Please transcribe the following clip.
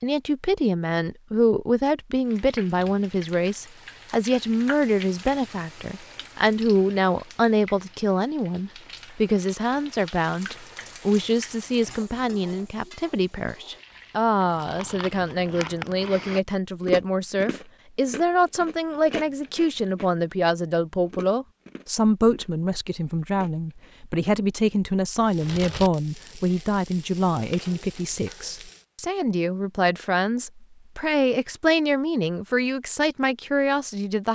and yet you pity a man who, without being bitten by one of his race, has yet murdered his benefactor, and who, now unable to kill any one, because his hands are bound, wishes to see his companion in captivity perish." "Ah," said the count negligently, looking attentively at Morcerf, "is there not something like an execution upon the Piazza del Popolo?" "Some boatman rescued him from drowning, but he had to be taken to an asylum near Bonn, where he died in July 1856. "Understand you," replied Franz. "Pray explain your meaning, for you excite my curiosity to the